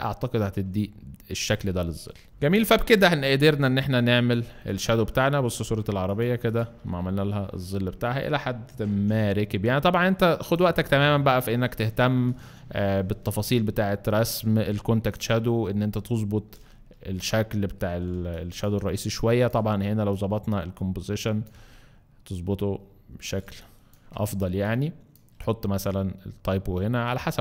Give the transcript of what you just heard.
اعتقد هتدي الشكل ده للظل. جميل. فبكده احنا قدرنا ان احنا نعمل الشادو بتاعنا. بص صورة العربية كده ما عملنا لها الظل بتاعها الى حد ما ركب يعني. طبعا انت خد وقتك تماما بقى في انك تهتم بالتفاصيل بتاعة رسم الكونتاكت شادو، ان انت تظبط الشكل بتاع الشادو الرئيسي شوية. طبعا هنا لو ظبطنا الكومبوزيشن تظبطه بشكل افضل يعني. تحط مثلا التايبو هنا على حسب